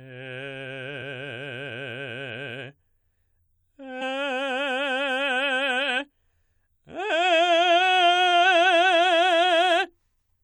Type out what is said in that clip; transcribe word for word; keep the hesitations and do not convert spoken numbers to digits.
(no speech)